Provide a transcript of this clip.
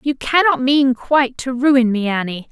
You cannot mean quite to ruin me, Annie.